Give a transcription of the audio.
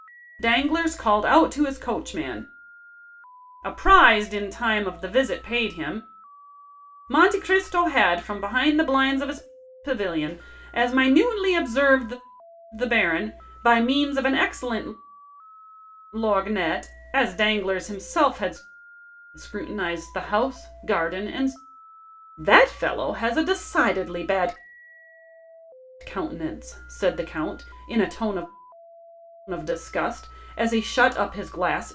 Danglars called out to his coachman, apprised in time of the visit paid him, Monte Cristo had, from behind the blinds of his pavilion, as minutely observed the Baron, by means of an excellent lorgnette, as Danglars himself had scrutinized the house, garden, and "That fellow has a decidedly bad countenance," said the Count, in a tone of disgust, as he shut up his glass.